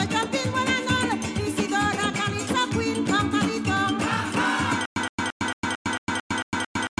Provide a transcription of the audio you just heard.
(no speech)